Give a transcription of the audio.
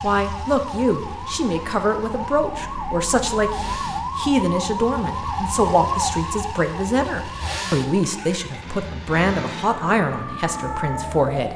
Why, look you, she may cover it with a brooch, or such like heathenish adornment, and so walk the streets as brave as ever. Or at least they should have put the brand of a hot iron on Hester Prynne's forehead.